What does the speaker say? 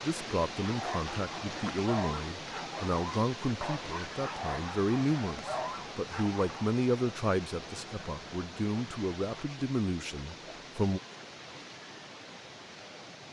This brought them in contact with the Illinois and Algonquin people at that time very numerous, but who, like many other tribes at this epoch, were doomed to a rapid diminution from